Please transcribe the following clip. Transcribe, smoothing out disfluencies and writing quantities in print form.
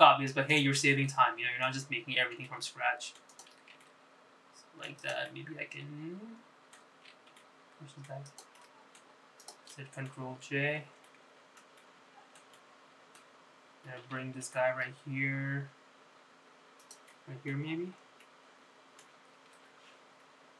obvious, but hey, you're saving time, you know, you're not just making everything from scratch. So like that, maybe I can push this back. Set Control J. And bring this guy right here maybe.